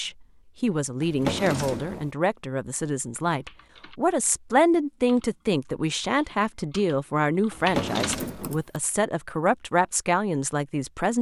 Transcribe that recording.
He was a leading shareholder and director of the Citizens Light. What a splendid thing to think that we shan't have to deal for our new franchise with a set of corrupt rapscallions like these present